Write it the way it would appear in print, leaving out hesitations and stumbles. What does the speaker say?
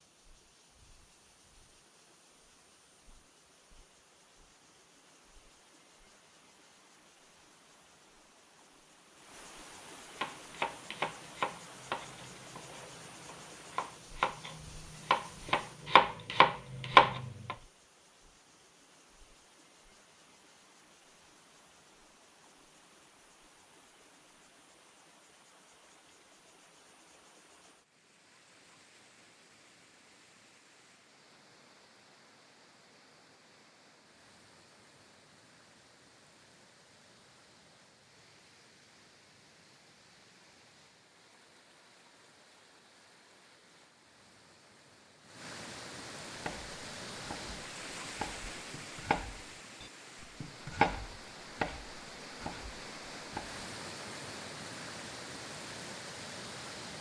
(no speech)